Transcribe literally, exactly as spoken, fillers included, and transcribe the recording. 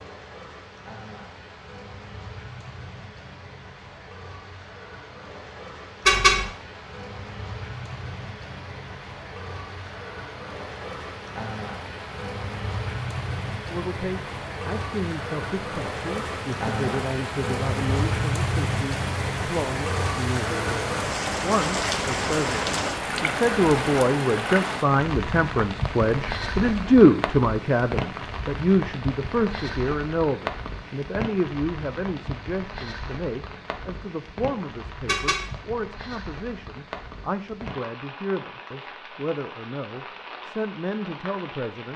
Okay, I think it's a big question. If you go around to the revenue, one, the president. He said to a boy who had just signed the temperance pledge, "It is due to my cabinet that you should be the first to hear and know of it. And if any of you have any suggestions to make as to the form of this paper or its composition, I shall be glad to hear them. Whether or no, sent men to tell the president